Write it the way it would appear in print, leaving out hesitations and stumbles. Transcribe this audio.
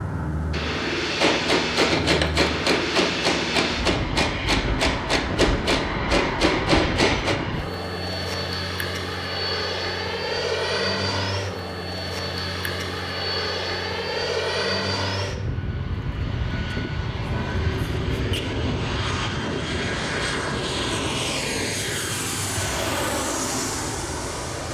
(no speech)